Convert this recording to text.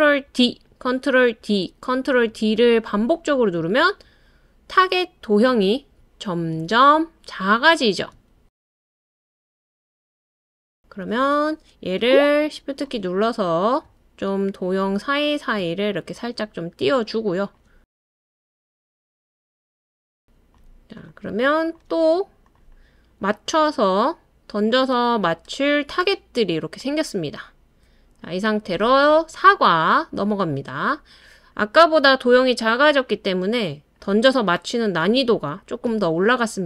Ctrl D, Ctrl D를 반복적으로 누르면 타겟 도형이 점점 작아지죠. 그러면 얘를 Shift 키 눌러서 좀 도형 사이사이를 이렇게 살짝 좀 띄워주고요. 자, 그러면 또 맞춰서 던져서 맞출 타겟들이 이렇게 생겼습니다. 자, 이 상태로 사과 넘어갑니다. 아까보다 도형이 작아졌기 때문에 던져서 맞추는 난이도가 조금 더 올라갔습니다.